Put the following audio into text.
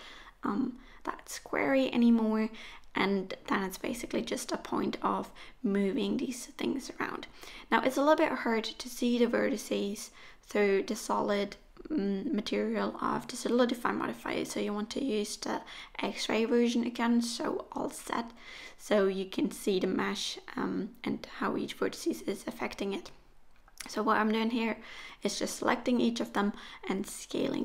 that squarey anymore, and then it's basically just a point of moving these things around. Now it's a little bit hard to see the vertices through the solid material of the solidify modifier, so you want to use the X-ray version again, so all set, so you can see the mesh and how each vertex is affecting it. So what I'm doing here is just selecting each of them and scaling